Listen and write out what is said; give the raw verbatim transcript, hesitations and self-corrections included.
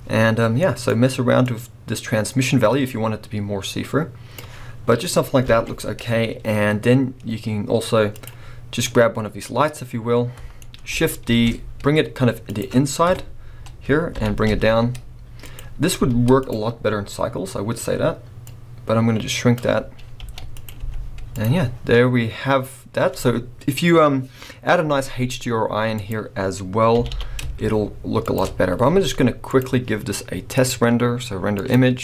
And um, yeah, so mess around with this transmission value if you want it to be more see-through. But just something like that looks okay. And then you can also just grab one of these lights, if you will, Shift D, bring it kind of the inside here and bring it down. This would work a lot better in cycles, I would say that, but I'm going to just shrink that. And yeah, there we have that. So if you um, add a nice H D R I in here as well, it'll look a lot better. But I'm just going to quickly give this a test render. So render image.